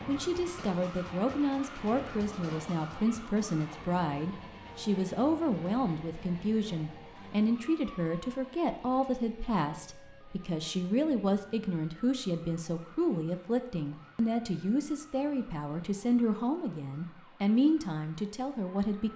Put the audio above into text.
When she discovered that Rognon's poor prisoner was now Prince Percinet's bride, she was overwhelmed with confusion, and entreated her to forget all that had passed, because she really was ignorant who she had been so cruelly afflicting, and that to use his fairy power to send her home again, and meantime to tell her what had become